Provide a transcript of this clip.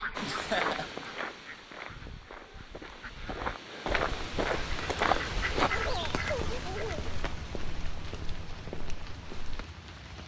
(no speech)